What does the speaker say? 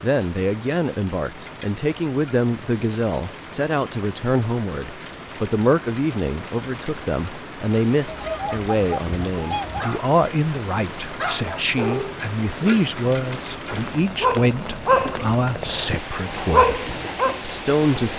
Then they again embarked, and taking with them the gazelle, set out to return homeward. But the murk of evening overtook them, and they missed their way on the main. "You are in the right," said she, and with these words we each went our separate way. Stone to